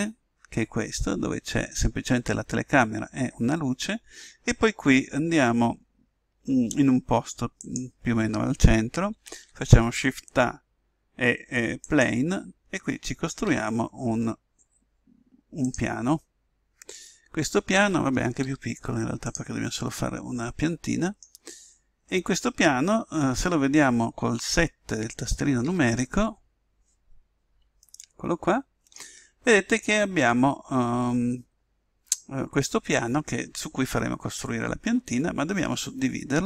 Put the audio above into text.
che è questo, dove c'è semplicemente la telecamera e una luce, e poi qui andiamo in un posto più o meno al centro, facciamo Shift A e Plane, e qui ci costruiamo un piano. Questo piano, vabbè, è anche più piccolo in realtà, perché dobbiamo solo fare una piantina, e in questo piano, se lo vediamo col 7 del tastierino numerico, eccolo qua, vedete che abbiamo questo piano su cui faremo costruire la piantina, ma dobbiamo suddividerlo.